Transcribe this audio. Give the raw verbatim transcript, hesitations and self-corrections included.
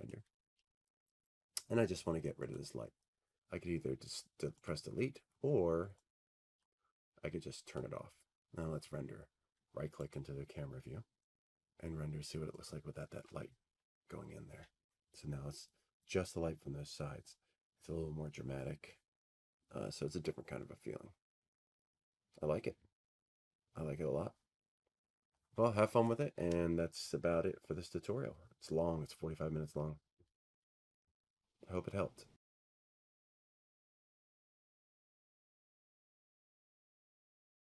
here. And I just want to get rid of this light. I could either just press delete, or I could just turn it off. Now let's render. Right click into the camera view and render, see what it looks like without that light going in there. So now it's just the light from those sides. It's a little more dramatic. Uh, so it's a different kind of a feeling. I like it. I like it a lot. Well, have fun with it, and that's about it for this tutorial. It's long. It's forty-five minutes long. I hope it helped.